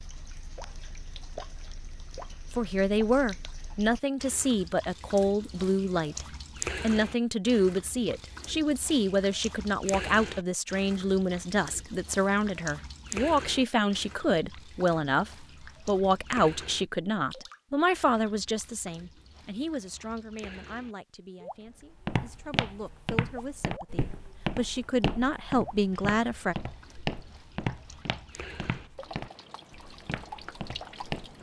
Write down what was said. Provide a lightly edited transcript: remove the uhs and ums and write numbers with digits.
For here they were, nothing to see but a cold blue light, and nothing to do but see it. She would see whether she could not walk out of the strange luminous dusk that surrounded her. Walk she found she could, well enough, but walk out she could not. Well, my father was just the same, and he was a stronger man than I'm like to be, I fancy. His troubled look filled her with sympathy, but she could not help being glad of Freckles.